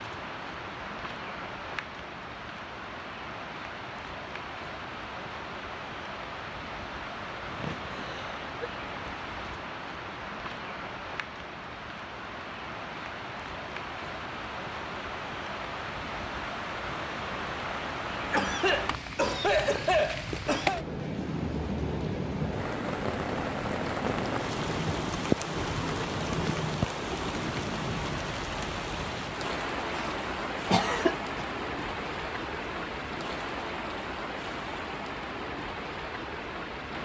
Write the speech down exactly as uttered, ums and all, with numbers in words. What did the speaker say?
(no speech)